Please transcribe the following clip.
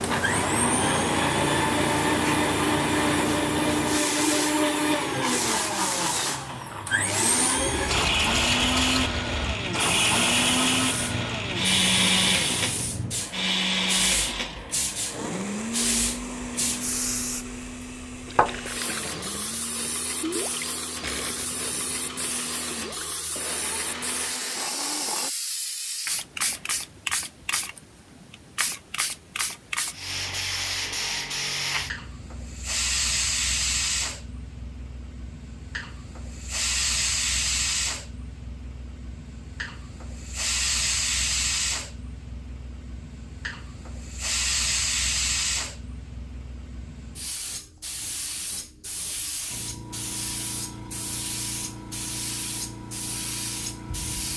(no speech)